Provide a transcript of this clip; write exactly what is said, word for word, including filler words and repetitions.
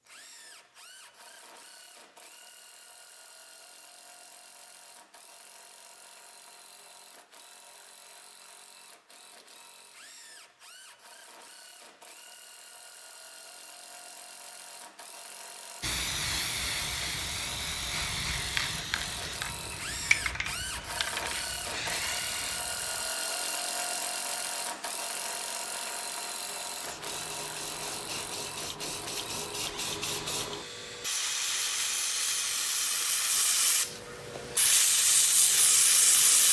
(no speech)